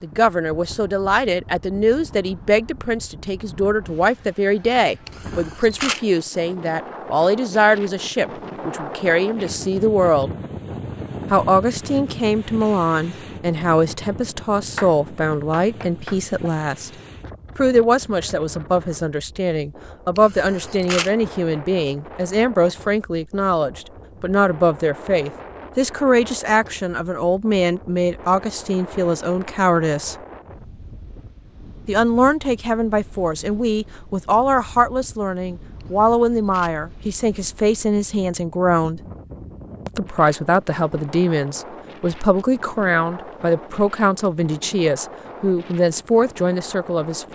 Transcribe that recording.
The governor was so delighted at the news that he begged the prince to take his daughter to wife that very day. But the prince refused, saying that all he desired was a ship which would carry him to see the world. How Augustine came to Milan, and how his tempest-tossed soul found light and peace at last. True, there was much that was above his understanding, above the understanding of any human being, as Ambrose frankly acknowledged, but not above their faith. This courageous action of an old man made Augustine feel his own cowardice. The unlearned take heaven by force, and we, with all our heartless learning, wallow in the mire. He sank his face in his hands and groaned. The prize, without the help of the demons, was publicly crowned by the proconsul Vindicius, who from thenceforth joined the circle of his